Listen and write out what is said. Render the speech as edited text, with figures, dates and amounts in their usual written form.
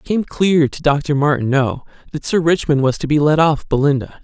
It became clear to Dr. Martineau that Sir Richmond was to be let off Belinda.